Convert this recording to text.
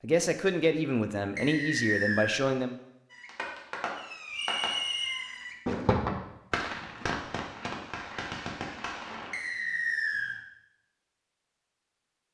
I guess I couldn't get even with them any easier than by showing them.